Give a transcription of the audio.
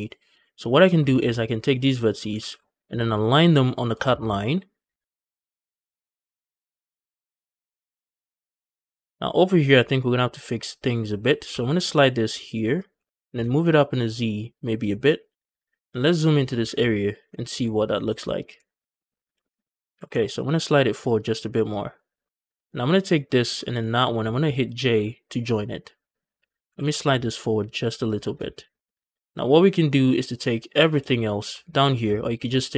So what I can do is I can take these vertices and then align them on the cut line. Now over here, I think we're gonna have to fix things a bit. So I'm gonna slide this here and then move it up in a Z, maybe a bit. And let's zoom into this area and see what that looks like. Okay, so I'm gonna slide it forward just a bit more. Now I'm gonna take this and then that one, I'm gonna hit J to join it. Let me slide this forward just a little bit. Now what we can do is to take everything else down here, or you could just